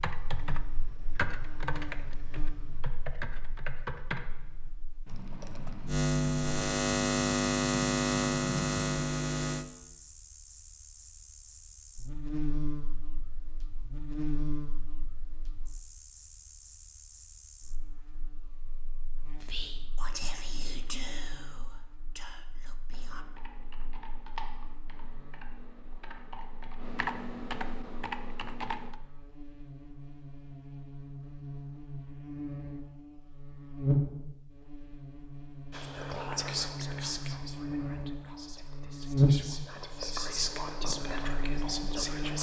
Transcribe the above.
Whatever you do, don't look behind.